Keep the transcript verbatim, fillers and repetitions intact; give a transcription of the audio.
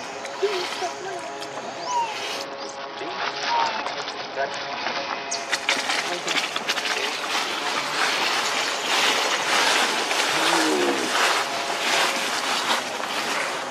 (no speech)